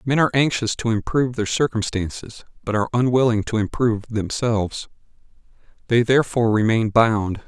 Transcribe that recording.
Men are anxious to improve their circumstances, but are unwilling to improve themselves. They therefore remain bound